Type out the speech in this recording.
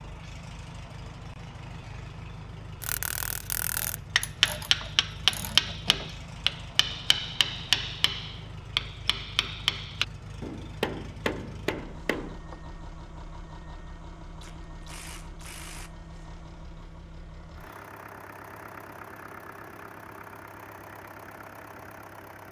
(no speech)